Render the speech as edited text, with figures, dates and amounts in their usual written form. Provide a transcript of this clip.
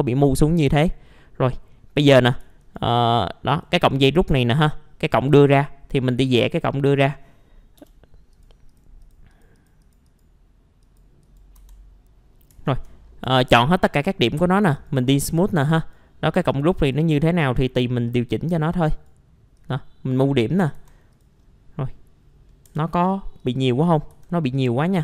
bị mù xuống như thế. Rồi bây giờ nè, đó cái cọng dây rút này nè ha, cái cọng đưa ra thì mình đi vẽ cái cọng đưa ra. Rồi chọn hết tất cả các điểm của nó nè, mình đi smooth nè ha. Đó, cái cọng rút thì nó như thế nào thì tùy mình điều chỉnh cho nó thôi. Đó, mình mưu điểm nè. Rồi nó có bị nhiều quá không? Nó bị nhiều quá nha.